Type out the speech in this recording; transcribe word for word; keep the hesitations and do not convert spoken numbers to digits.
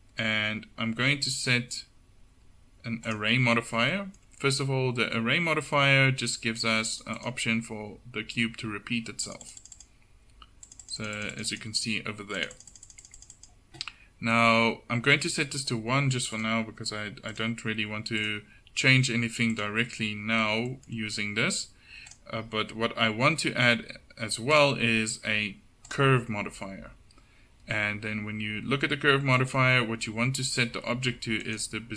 and I'm going to set an array modifier. First of all, the array modifier just gives us an option for the cube to repeat itself. So as you can see over there. Now I'm going to set this to one just for now because I, I don't really want to change anything directly now using this. Uh, but what I want to add as well is a curve modifier. And then when you look at the curve modifier, what you want to set the object to is the